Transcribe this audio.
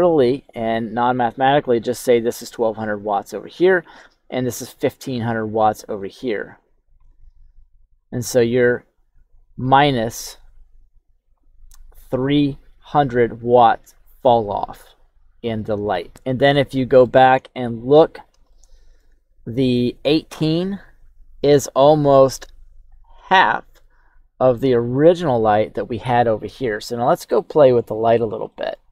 literally and non-mathematically just say this is 1200 watts over here and this is 1500 watts over here. And so you're minus 300 watts fall off in the light. And then if you go back and look, the 18 is almost half of the original light that we had over here. So now let's go play with the light a little bit.